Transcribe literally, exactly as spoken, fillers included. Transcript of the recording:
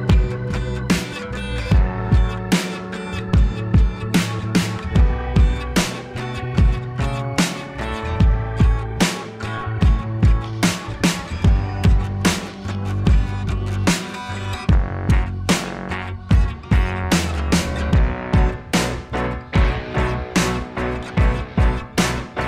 (no speech)